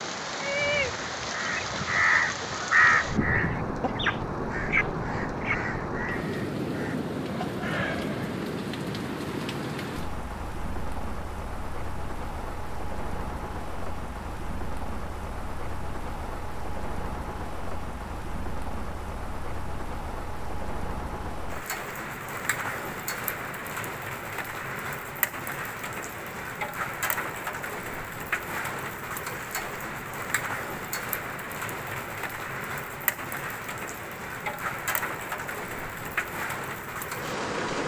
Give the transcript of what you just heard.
(no speech)